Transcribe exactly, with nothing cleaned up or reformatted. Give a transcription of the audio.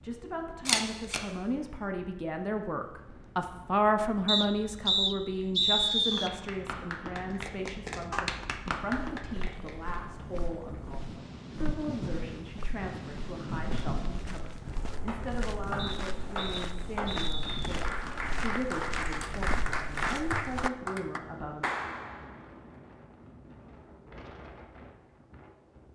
Just about the time that this harmonious party began their work, a far from harmonious couple were being just as industrious in the grand, spacious bunker in front of the teeth of the last hole on the golf. With little exertion, she transferred to a high shelf in the cupboard, instead of allowing herself to remain standing on the floor. She wriggled to the floor, an unpleasant rumor about a